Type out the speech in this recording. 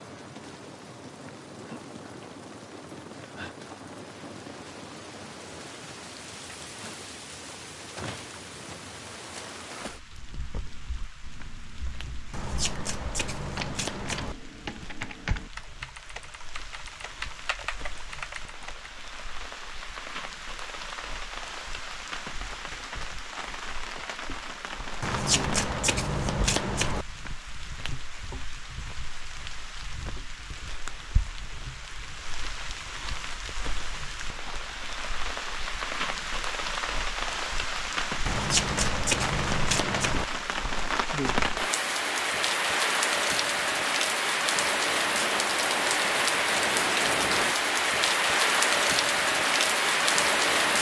(no speech)